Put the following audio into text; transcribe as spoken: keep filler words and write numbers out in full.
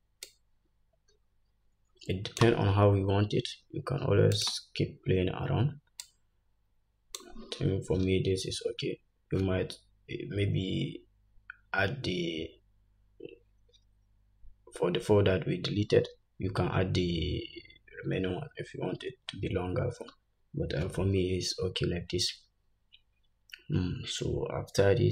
It depends on how we want it. You can always keep playing around. I think for me this is okay. You might maybe add the for the four that we deleted, you can add the remaining one if you want it to be longer for, but uh, for me it's okay like this. Mm, so after this